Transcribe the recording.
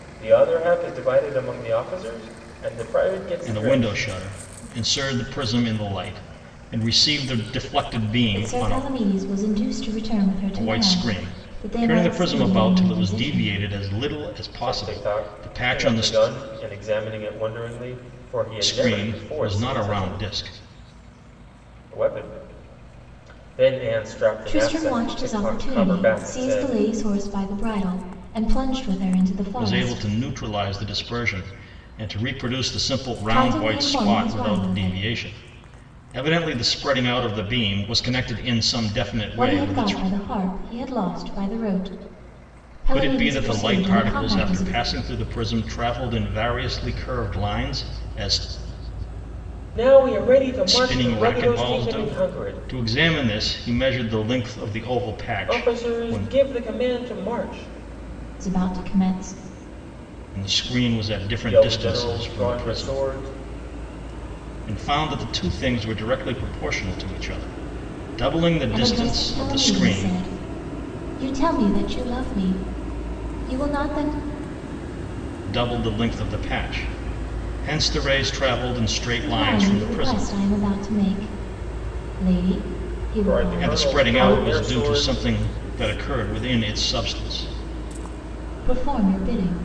The other half is divided among the officers, and the private gets the window shutter. Insert the prism in the light, and receive the deflected beam on a white screen. Turning the prism about till it was deviated as little as possible. The patch on the screen was not a round disc. A weapon. Then Anne strapped the Tristram watched his opportunity, seized the lady's horse by the bridle, and plunged with her into the forest. Was able to neutralize the dispersion and to reproduce the simple round white spot without the deviation. Evidently the spreading out of the beam was connected in some definite way with its... by the harp he had lost by the road. Could it be that the light particles, after passing through the prism, traveled in variously curved lines, as now we are ready to march spinning racquetballs do? To examine this, he measured the length of the oval patch. Officers, give the command to march. It's about to commence. And the screen was at different distances from the prism. And found that the two things were directly proportional to each other. Doubling the distance of the screen. You tell me that you love me. You will not then... Doubled the length of the patch. Hence the rays traveled in straight lines from the prism. I am about to make. Lady, he will... And the spreading out was due to something that occurred within its substance. Perform your bidding.